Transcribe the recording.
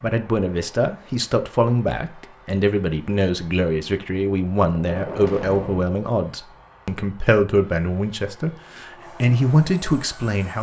But at Buena Vista, he stopped falling back, and everybody knows a glorious victory we won there over overwhelming odds. Compelled to abandon Winchester, and he wanted to explain how